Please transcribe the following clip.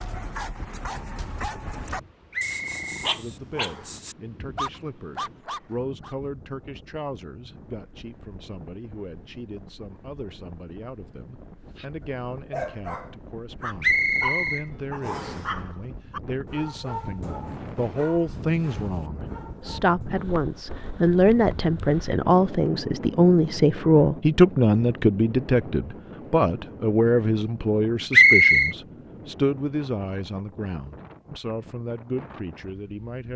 With the bed, in Turkish slippers, rose-colored Turkish trousers, got cheap from somebody who had cheated some other somebody out of them, and a gown and cap to correspond. Well then, there is, family. There is something wrong. The whole thing's wrong. Stop at once, and learn that temperance in all things is the only safe rule. He took none that could be detected, but, aware of his employer's suspicions, stood with his eyes on the ground. Saw from that good creature that he might have